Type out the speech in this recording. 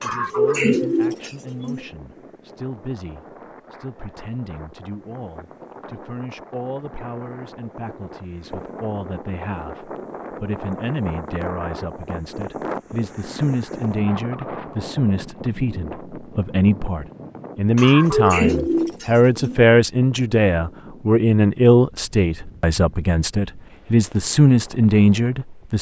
It is always in action and motion, still busy, still pretending to do all, to furnish all the powers and faculties with all that they have. But if an enemy dare rise up against it, it is the soonest endangered, the soonest defeated, of any part. In the meantime, Herod's affairs in Judea were in an ill state. Rise up against it, it is the soonest endangered,